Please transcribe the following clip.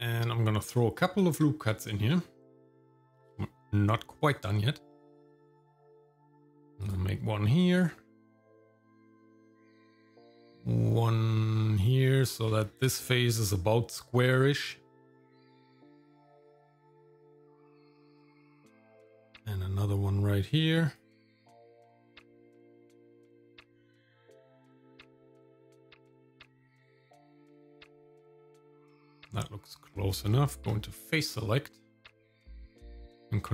And I'm going to throw a couple of loop cuts in here. Not quite done yet. I'm going to make one here. One here so that this face is about squarish. And another one right here. That looks close enough. Going to face select.